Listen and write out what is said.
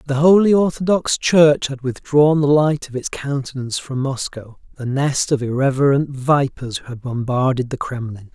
The Holy Orthodox Church had withdrawn the light of its countenance from Moscow, the nest of irreverent vipers who had bombarded the Kremlin.